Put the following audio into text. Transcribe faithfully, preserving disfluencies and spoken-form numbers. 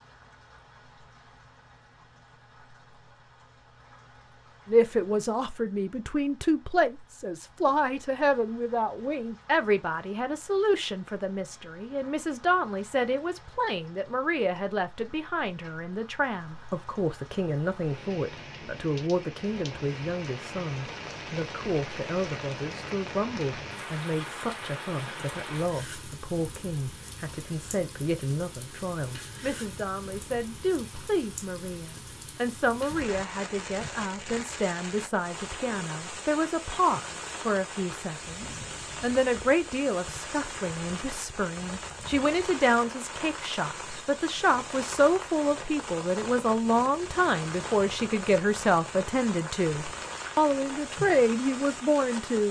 And if it was offered me between two plates as fly to heaven without wing. Everybody had a solution for the mystery, and Missus Darnley said it was plain that Maria had left it behind her in the tram. Of course the king had nothing for it but to award the kingdom to his youngest son, and of course the elder brothers still grumbled and made such a fuss that at last the poor king had to consent to yet another trial. Missus Darnley said, "Do please, Maria." And so Maria had to get up and stand beside the piano. There was a pause for a few seconds, and then a great deal of scuffling and whispering. She went into Downes's cake shop, but the shop was so full of people that it was a long time before she could get herself attended to. Following the trade he was born to.